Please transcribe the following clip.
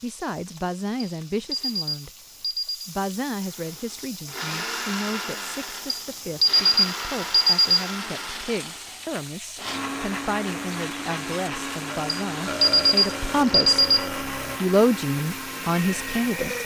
Besides, Bazin is ambitious and learned. Bazin has read history, gentlemen. He knows that Sixtus V became pope after having kept pigs. Aramis, confiding in the address of Bazin, made a pompous eulogium on his candidate.